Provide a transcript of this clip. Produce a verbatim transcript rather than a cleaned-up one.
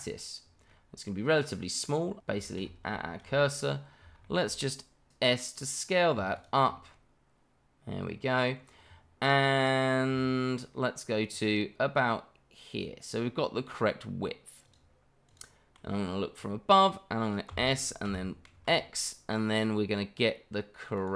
axis. It's going to be relatively small, basically at our cursor. Let's just S to scale that up. There we go. And let's go to about here. So we've got the correct width. And I'm going to look from above, and I'm going to S and then X, and then we're going to get the correct